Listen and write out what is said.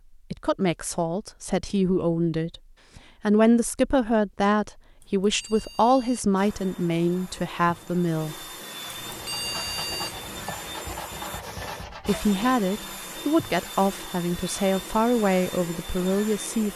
"It could make salt," said he who owned it. And when the skipper heard that, he wished with all his might and main to have the mill. If he had it, he would get off having to sail far away over the perilous sea